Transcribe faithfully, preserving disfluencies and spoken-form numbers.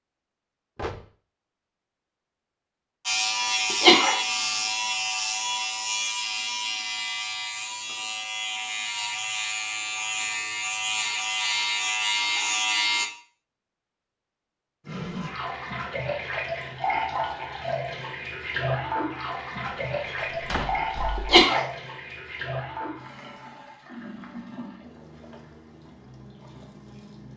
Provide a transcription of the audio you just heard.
(no speech)